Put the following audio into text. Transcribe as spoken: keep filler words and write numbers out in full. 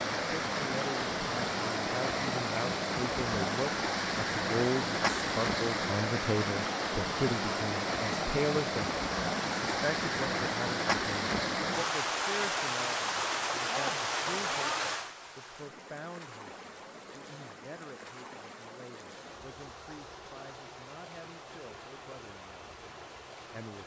It's a letter uh, without even doubt taking a look at the gold that sparkled on the table that Kitty became as pale as death. She suspected what the letter contained. What was clearest in all this was that the true hatred, the profound hatred, the inveterate hatred of Milady was increased by his not having killed her brother in law. And the